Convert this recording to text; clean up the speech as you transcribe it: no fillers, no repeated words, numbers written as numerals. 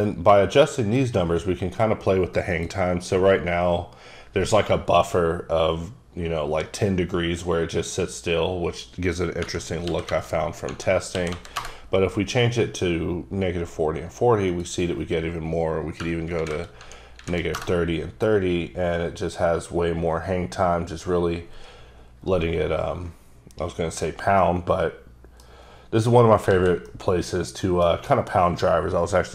And by adjusting these numbers, we can kind of play with the hang time. So right now there's like a buffer of, you know, like 10 degrees where it just sits still, which gives it an interesting look I found from testing. But if we change it to -40 and 40, we see that we get even more. We could even go to -30 and 30, and it just has way more hang time, just really letting it, I was going to say pound, but this is one of my favorite places to kind of pound drivers. I was actually